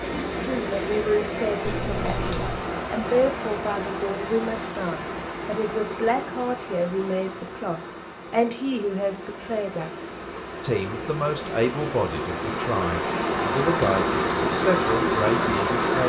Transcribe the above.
It is true that we were escaping from heaven, and therefore by the law we must die. But it was Blackheart here who made the plot, and he who has betrayed us. Team of the most able-bodied of the tribe, with the guidance of several grey-bearded